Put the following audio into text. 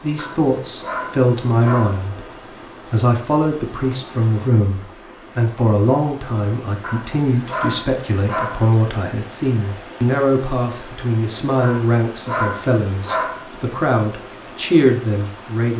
These thoughts filled my mind as I followed the priest from the room, and for a long time I continued to speculate upon what I had seen. The narrow path between the smiling ranks of their fellows, the crowd cheered them radiantly.